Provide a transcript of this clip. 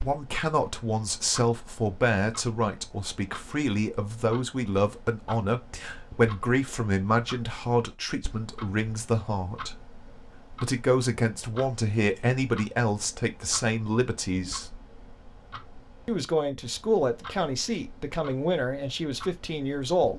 One cannot oneself forbear to write or speak freely of those we love and honour, when grief from imagined hard treatment wrings the heart. But it goes against one to hear anybody else take the same liberties. She was going to school at the county seat the coming winter, and she was 15 years old.